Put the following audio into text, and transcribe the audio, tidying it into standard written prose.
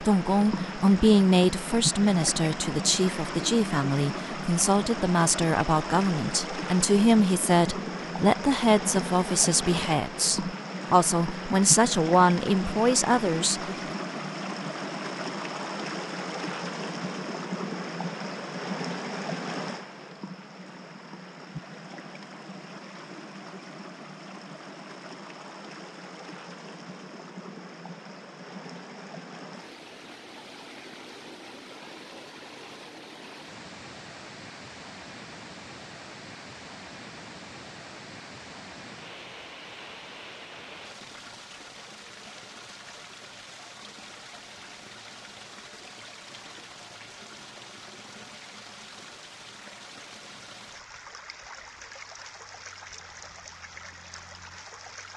Dong Gong, on being made first minister to the chief of the Ji family, consulted the master about government, and to him he said, "Let the heads of officers be heads. Also, when such a one employs others,